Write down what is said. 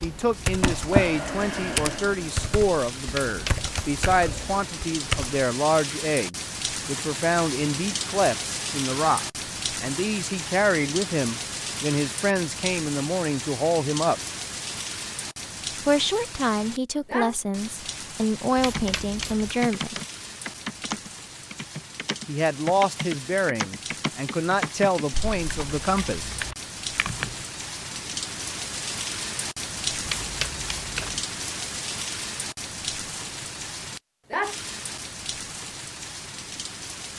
He took in this way 20 or 30 score of the birds, besides quantities of their large eggs, which were found in deep clefts in the rock, and these he carried with him when his friends came in the morning to haul him up. For a short time he took lessons in oil painting from a German. He had lost his bearings and could not tell the points of the compass.